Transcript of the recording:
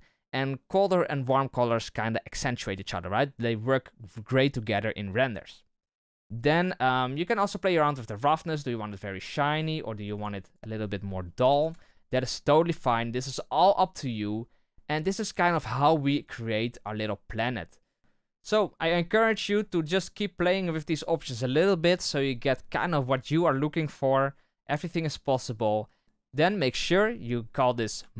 and colder and warm colors kind of accentuate each other, right? They work great together in renders. Then you can also play around with the roughness. Do you want it very shiny or do you want it a little bit more dull? That is totally fine. This is all up to you. And this is kind of how we create our little planet. So I encourage you to just keep playing with these options a little bit so you get kind of what you are looking for. Everything is possible. Then make sure you call this